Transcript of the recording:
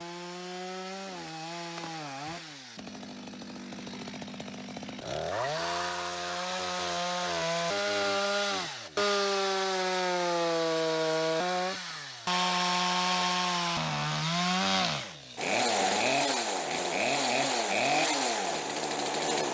(no speech)